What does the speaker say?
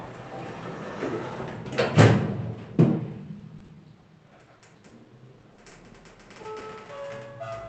(no speech)